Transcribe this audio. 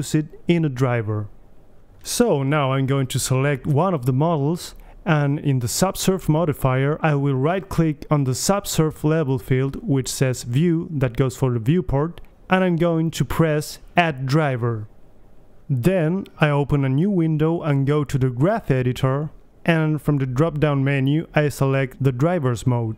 it in the driver. So now I'm going to select one of the models, and in the subsurf modifier I will right click on the subsurf level field which says view, that goes for the viewport, and I'm going to press add driver. Then I open a new window and go to the graph editor, and from the drop down menu I select the driver's mode.